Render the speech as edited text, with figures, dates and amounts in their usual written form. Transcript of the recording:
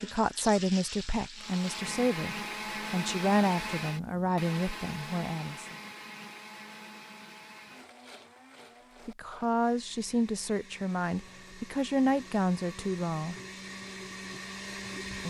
She caught sight of Mr. Peck and Mr. Sabre, and she ran after them, arriving with them where Annie sat. Because, she seemed to search her mind, because your nightgowns are too long.